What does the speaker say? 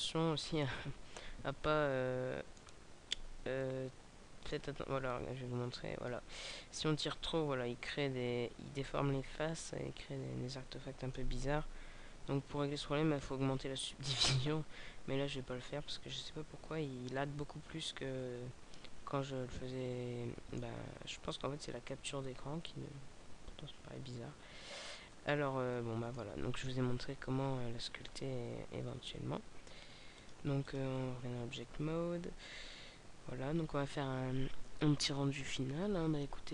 attention aussi à pas voilà, je vais vous montrer. Voilà, si on tire trop, voilà, il déforme les faces et crée des artefacts un peu bizarres. Donc pour régler ce problème, il faut augmenter la subdivision, mais là je vais pas le faire parce que je sais pas pourquoi il lag beaucoup plus que quand je le faisais. Je pense qu'en fait c'est la capture d'écran qui pourtant ça paraît bizarre. Alors bon voilà, donc je vous ai montré comment la sculpter éventuellement. Donc on revient dans Object Mode. Voilà, donc on va faire un petit rendu final. Écoutez,